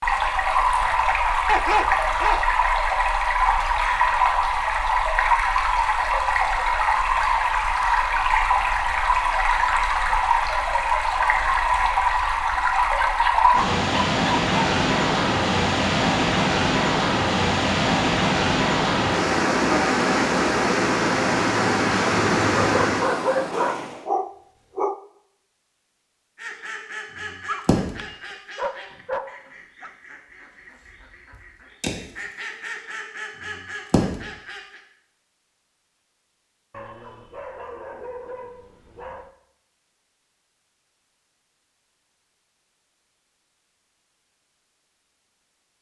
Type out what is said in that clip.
(no speech)